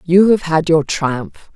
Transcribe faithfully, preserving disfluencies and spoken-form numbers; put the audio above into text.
You have had your triumph.